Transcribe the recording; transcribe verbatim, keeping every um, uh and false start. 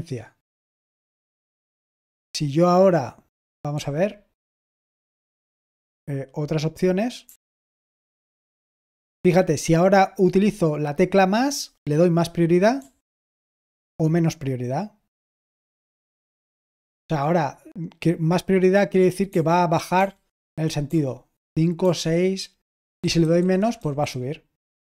Si yo ahora, vamos a ver, eh, otras opciones. Fíjate, si ahora utilizo la tecla más, le doy más prioridad o menos prioridad. O sea, ahora, que más prioridad quiere decir que va a bajar en el sentido cinco, seis, y si le doy menos, pues va a subir.